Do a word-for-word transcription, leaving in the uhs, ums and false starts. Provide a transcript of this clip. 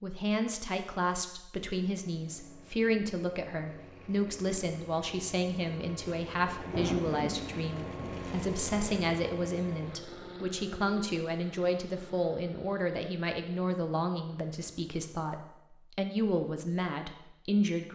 With hands tight clasped between his knees, fearing to look at her, Noakes listened while she sang him into a half-visualized dream, as obsessing as it was imminent, which he clung to and enjoyed to the full in order that he might ignore the longing than to speak his thought. And Ewell was mad, injured